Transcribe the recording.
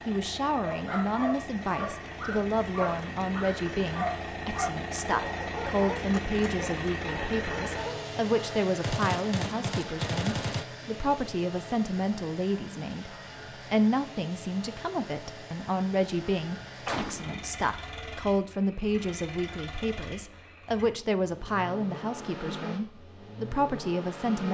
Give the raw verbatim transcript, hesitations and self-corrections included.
He was showering anonymous advice to the lovelorn on Reggie Byng (excellent stuff, culled from the pages of weekly papers, of which there was a pile in the housekeeper's room, the property of a sentimental lady's maid), and nothing seemed to come of it. On Reggie Byng (excellent stuff, culled from the pages of weekly papers, of which there was a pile in the housekeeper's room, the property of a sentimental